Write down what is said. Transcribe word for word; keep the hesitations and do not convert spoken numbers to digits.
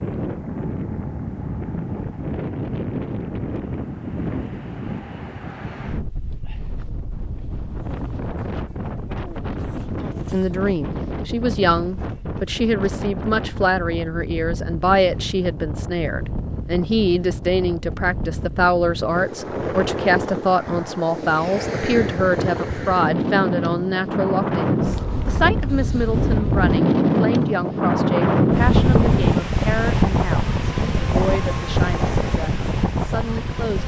In the dream. She was young, but she had received much flattery in her ears, and by it she had been snared. And he, disdaining to practise the fowler's arts, or to cast a thought on small fowls, appeared to her to have a pride founded on natural loftiness. The sight of Miss Middleton running inflamed young Crossjay with the passion of the game of hare and hounds, and, devoid of the shyness of sex, suddenly closed